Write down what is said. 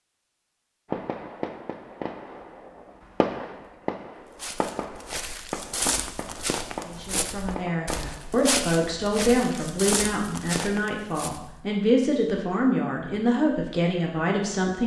From America. Horse folks stole down from Blue Mountain after nightfall and visited the farmyard in the hope of getting a bite of something